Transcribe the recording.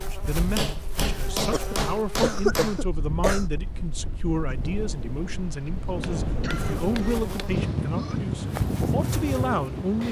that a method which has such powerful influence over the mind that it can secure ideas and emotions and impulses which the own will of the patient cannot produce ought to be allowed only